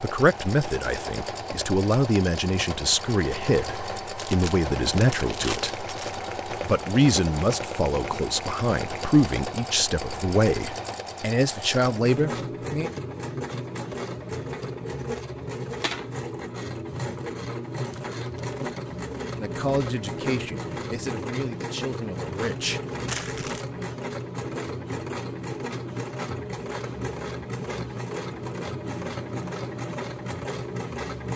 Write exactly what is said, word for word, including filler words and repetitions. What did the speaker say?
The correct method, I think, is to allow the imagination to scurry ahead in the way that is natural to it. But reason must follow close behind, proving each step of the way. And as for child labor, the college education instead of merely the children of the rich.